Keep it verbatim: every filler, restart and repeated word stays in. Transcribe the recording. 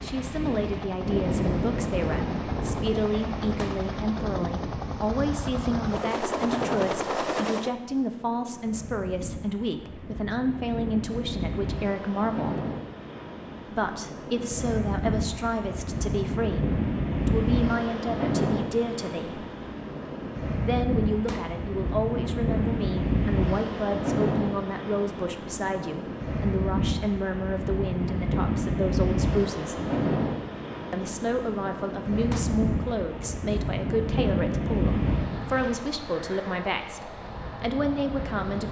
She assimilated the ideas in the books they read, speedily, eagerly, and thoroughly, always seizing on the best and truest, and rejecting the false and spurious and weak with an unfailing intuition at which Eric marvelled. But, if so thou ever strivest to be free, 'twill be my endeavour to be dear to thee. Then when you look at it you will always remember me, and the white buds opening on that rose bush beside you, and the rush and murmur of the wind in the tops of those old spruces, and the slow arrival of new small clothes made by a good tailor at Porlock, for I was wishful to look my best, and when they were come and